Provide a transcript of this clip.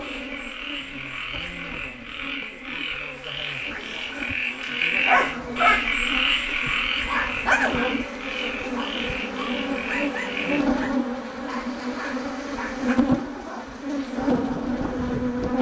(no speech)